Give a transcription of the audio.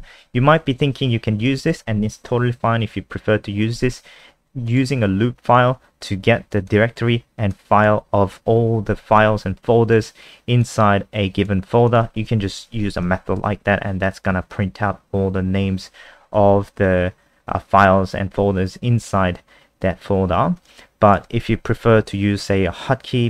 You might be thinking you can use this, and it's totally fine if you prefer to use this, using a loop file to get the directory and file of all the files and folders inside a given folder. You can just use a method like that, and that's gonna print out all the names of the files and folders inside that folder. But if you prefer to use, say, a hotkey